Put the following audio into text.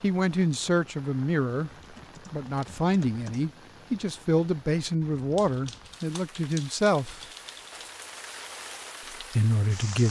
He went in search of a mirror, but not finding any, he just filled the basin with water and looked at himself in order to get